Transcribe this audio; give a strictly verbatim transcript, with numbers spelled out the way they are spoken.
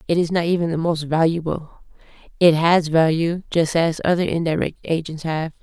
it is not even the most valuable. It has value just as other indirect agents have.